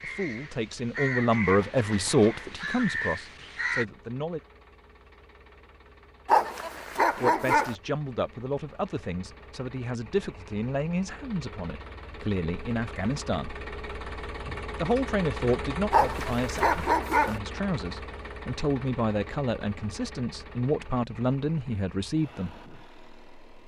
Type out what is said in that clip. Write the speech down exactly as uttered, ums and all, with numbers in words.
The fool takes in all the lumber of every sort that he comes across, so that the knowledge, or at best, is jumbled up with a lot of other things, so that he has a difficulty in laying his hands upon it, clearly in Afghanistan. The whole train of thought did not occupy a second from his trousers, and told me by their colour and consistence in what part of London he had received them.